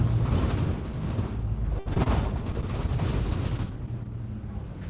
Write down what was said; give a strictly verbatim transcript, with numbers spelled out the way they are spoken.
(no speech)